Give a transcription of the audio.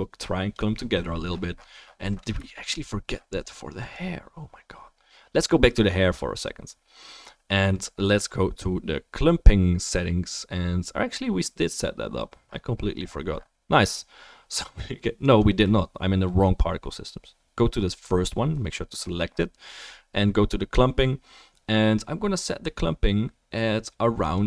book try and come together a little bit. And did we actually forget that for the hair? Oh my god. Let's go back to the hair for a second. And let's go to the clumping settings. And actually we did set that up. I completely forgot. Nice. So no, we did not. I'm in the wrong particle systems. Go to this first one, make sure to select it, and go to the clumping. And I'm gonna set the clumping at around